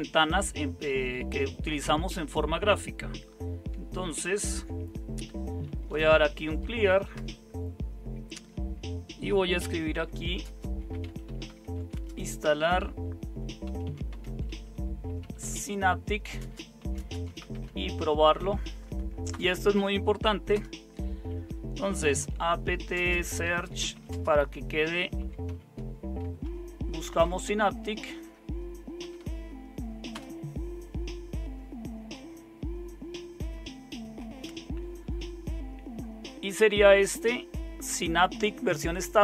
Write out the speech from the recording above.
ventanas que utilizamos en forma gráfica. Entonces voy a dar aquí un clear y voy a escribir aquí instalar Synaptic y probarlo. Y esto es muy importante. Entonces apt search para que quede, buscamos Synaptic y sería este Synaptic versión estable.